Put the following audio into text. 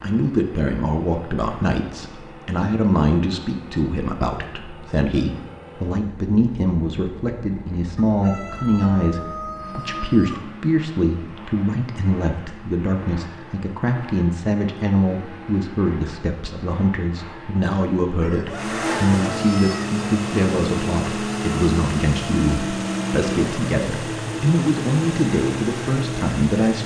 I knew that Barrymore walked about nights, and I had a mind to speak to him about it, said he. The light beneath him was reflected in his small, cunning eyes, which pierced fiercely to right and left through the darkness, like a crafty and savage animal who has heard the steps of the hunters. Now you have heard it, and you see that if there was a plot, it was not against you. Let's get together. And it was only today for the first time that I